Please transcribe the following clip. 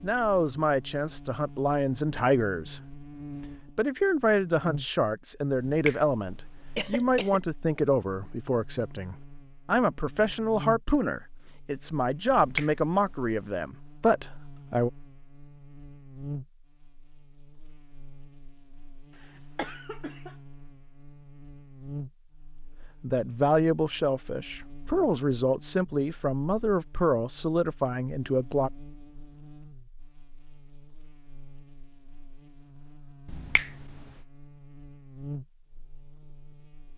Now's my chance to hunt lions and tigers. But if you're invited to hunt sharks in their native element, you might want to think it over before accepting. I'm a professional harpooner. It's my job to make a mockery of them. But that valuable shellfish. Pearls result simply from mother of pearl solidifying into a glob.